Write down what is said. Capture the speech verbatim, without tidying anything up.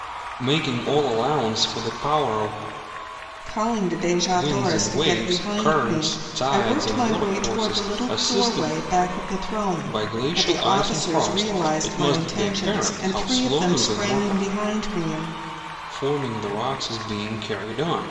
making all allowance for the power of calling the Deja Doors to get behind currents, me, tides, I worked my way toward the little doorway back of the throne, by but the officers realized my intentions, and three of them sprang in behind me and forming the rocks is being carried on.